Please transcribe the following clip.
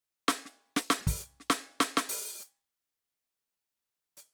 (no speech)